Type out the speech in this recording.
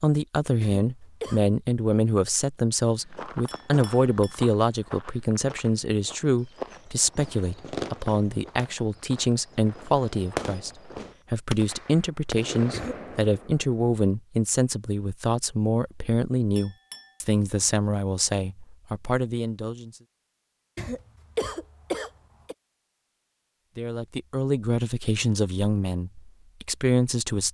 On the other hand, men and women who have set themselves with unavoidable theological preconceptions, it is true, to speculate upon the actual teachings and quality of Christ, have produced interpretations that have interwoven insensibly with thoughts more apparently new. Things the samurai will say are part of the indulgences. They are like the early gratifications of young men, experiences to